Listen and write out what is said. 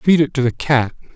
Feed it to the cat.